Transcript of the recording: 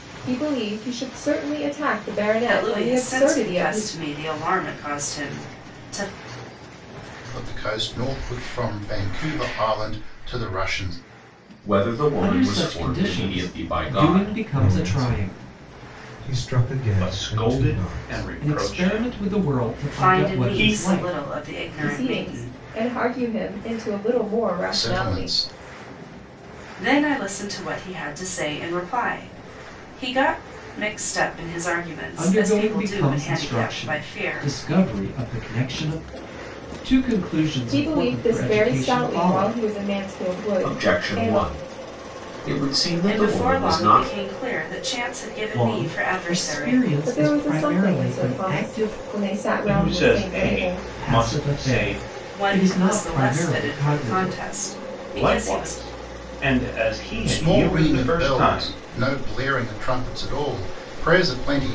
He believed he should certainly attack the baronet when the absurdity of his... to me the alarm it caused him to... Of the coast northward from Vancouver Island to the Russians. Whether the woman was formed immediately by God. Doing becomes a triumph. He struck again, but scolded and reproached. An experiment with the world to find out what he's like. A little of the ignorant maiden, and argue him into a little more rationality. Then I listened to what he had to say in reply. He got mixed up in his arguments, as people do when handicapped by fear. Discovery of the connection of two conclusions. He believed this very stoutly while he was in Mansfield Wood. Objection 1. It would seem that the woman was not... It became clear that chance had given me for adversary. But there was a something in Sir Fox when they sat round with the same table. Must say, one who was the less fitted for the contest. Because he was... And as he had yielded the first time... No blaring of trumpets at all. Prayers aplenty.